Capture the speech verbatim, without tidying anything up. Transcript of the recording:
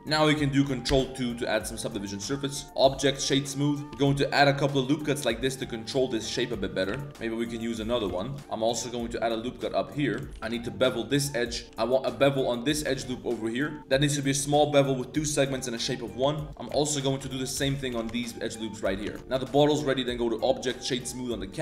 Now we can do control two to add some subdivision surface. Object shade smooth. We're going to add a couple of loop cuts like this to control this shape a bit better. Maybe we can use another one. I'm also going to add a loop cut up here. I need to bevel this edge. I want a bevel on this edge loop over here. That needs to be a small bevel with two segments in a shape of one. I'm also going to do the same thing on these edge loops right here. Now the bottle's ready, then go to object shade smooth on the